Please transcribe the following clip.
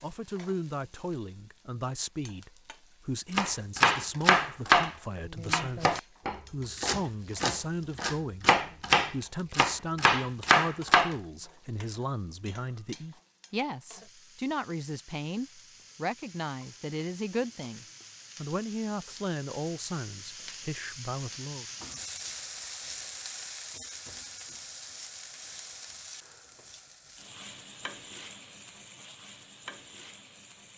offer to ruin thy toiling and thy speed, whose incense is the smoke of the campfire to the south, whose song is the sound of going, whose temples stand beyond the farthest hills in his lands behind the east. Yes, do not resist pain. Recognize that it is a good thing. And when he hath slain all sounds, Hish boweth low.